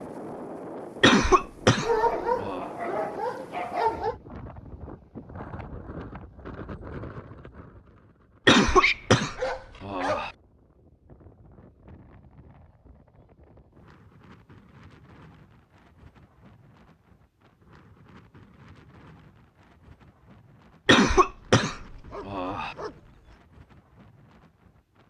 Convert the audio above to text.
(no speech)